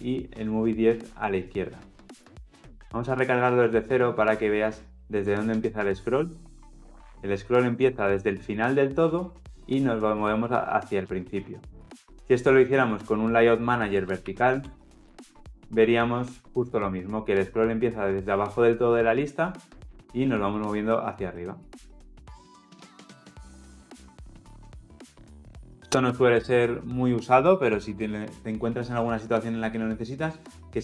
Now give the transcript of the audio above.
y el Movie 10 a la izquierda. Vamos a recargarlo desde cero para que veas desde dónde empieza el scroll. El scroll empieza desde el final del todo y nos movemos hacia el principio. Si esto lo hiciéramos con un Layout Manager vertical, veríamos justo lo mismo, que el scroll empieza desde abajo del todo de la lista y nos vamos moviendo hacia arriba. Esto no suele ser muy usado, pero si te encuentras en alguna situación en la que lo necesitas, que